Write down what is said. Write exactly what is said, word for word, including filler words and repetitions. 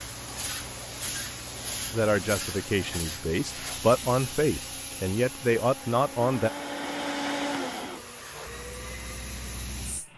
that our justification is based, but on faith, and yet they ought not on that.